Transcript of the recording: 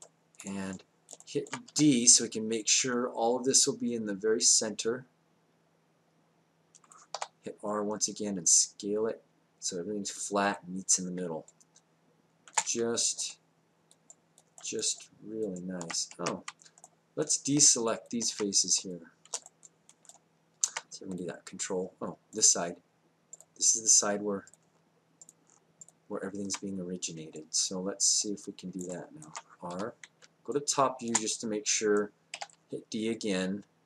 and hit D so we can make sure all of this will be in the very center. Hit R once again and scale it so everything's flat and meets in the middle. Just really nice. Oh, let's deselect these faces here. So I'm going to do that. Control. Oh, this side. This is the side where everything's being originated. So let's see if we can do that now. R. Go to top view just to make sure. Hit D again.